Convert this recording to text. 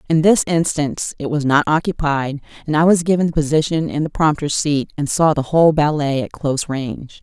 In this instance, it was not occupied, and I was given the position in the prompter's seat and saw the whole ballet at close range.